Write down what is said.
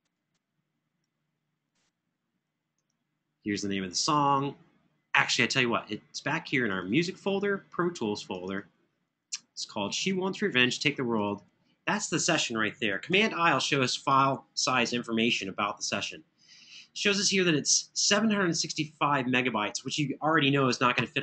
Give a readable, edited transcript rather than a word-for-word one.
Here's the name of the song. Actually, I tell you what, it's back here in our music folder, Pro Tools folder. It's called She Wants Revenge, Take the World. That's the session right there. Command-I will show us file size information about the session. It shows us here that it's 765 megabytes, which you already know is not going to fit